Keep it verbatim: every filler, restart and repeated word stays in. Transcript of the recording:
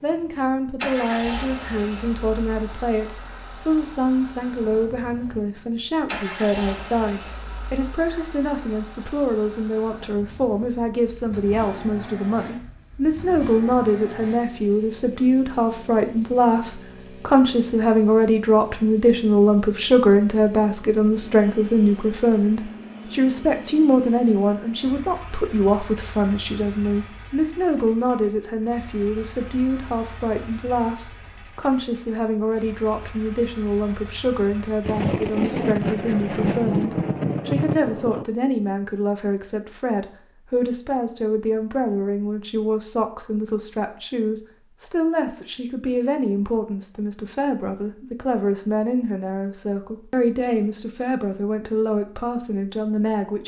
Then Cheiron put the lyre into his hands, and taught him how to play it, till the sun sank low behind the cliff, and a shout was heard outside. It is protest enough against the pluralism they want to reform, if I give somebody else most of the money." Miss Noble nodded at her nephew with a subdued, half frightened laugh, conscious of having already dropped an additional lump of sugar into her basket on the strength of the new preferment. "She respects you more than any one, and she would not put you off with fun as she does me." Miss Noble nodded at her nephew with a subdued, half frightened laugh, conscious of having already dropped an additional lump of sugar into her basket on the strength of the new preferment. She had never thought that any man could love her except Fred, who had espoused her with the umbrella ring when she wore socks and little strapped shoes; still less that she could be of any importance to Mr. Fairbrother, the cleverest man in her narrow circle. The very day Mr. Fairbrother went to Lowick Parsonage on the nag which